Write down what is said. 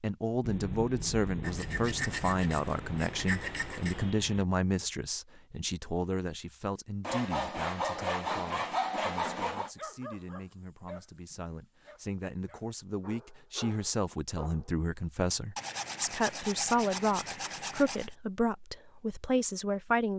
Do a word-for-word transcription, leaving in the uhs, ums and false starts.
An old and devoted servant was the first to find out our connection and the condition of my mistress, and she told her that she felt in duty bound to tell her. The mistress had succeeded in making her promise to be silent, saying that in the course of the week she herself would tell him through her confessor. It's cut through solid rock, crooked, abrupt, with places where fighting